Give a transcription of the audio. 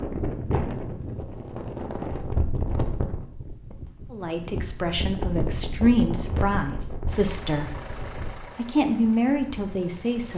Polite expression of extreme surprise. Sister, I can't be married till they say so.